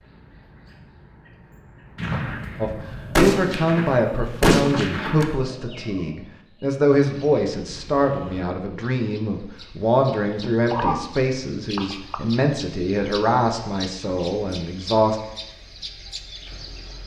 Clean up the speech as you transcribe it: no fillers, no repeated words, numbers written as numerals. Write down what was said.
Overcome by a profound and hopeless fatigue, as though his voice had startled me out of a dream of wandering through empty spaces whose immensity had harassed my soul and exhausted.